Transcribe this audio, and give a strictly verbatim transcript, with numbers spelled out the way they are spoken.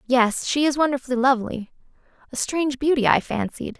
Yes, she is wonderfully lovely. A strange beauty, I fancied.